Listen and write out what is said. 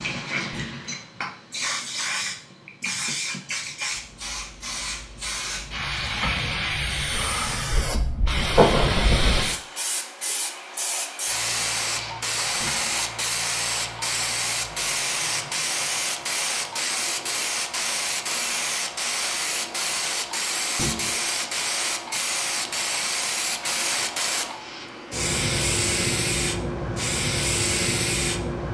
(no speech)